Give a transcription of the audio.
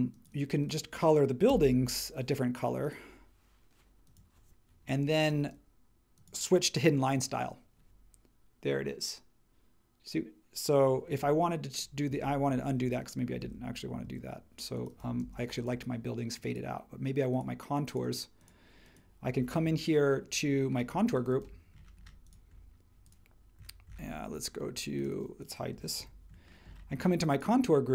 you can just color the buildings a different color and then switch to hidden line style. There it is. See, so if I wanted to do I wanted to undo that because maybe I didn't actually want to do that. So I actually liked my buildings faded out, but maybe I want my contours. I can come in here to my contour group. Yeah, let's hide this. I come into my contour group.